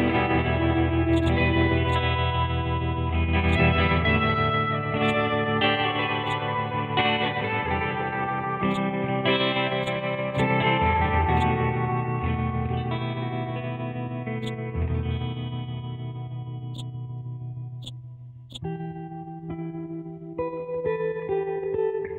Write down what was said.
(no speech)